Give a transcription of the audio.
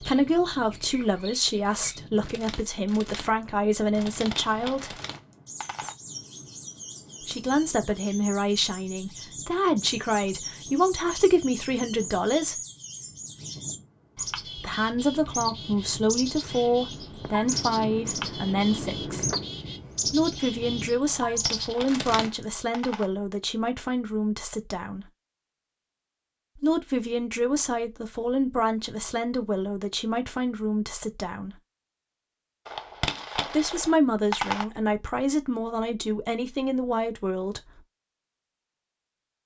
"Can a girl have two lovers?" she asked, looking up at him with the frank eyes of an innocent child. She glanced up at him, her eyes shining. "Dad," she cried, "you won't have to give me $300. The hands of the clock moved slowly to 4, then 5, and then 6. Lord Vivianne drew aside the fallen branch of a slender willow that she might find room to sit down. Lord Vivianne drew aside the fallen branch of a slender willow that she might find room to sit down. "This was my mother's ring, and I prize it more than I do anything in the wide world."